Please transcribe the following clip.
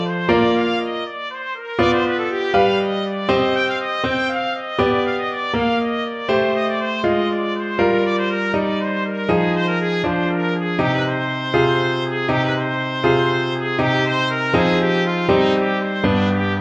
(no speech)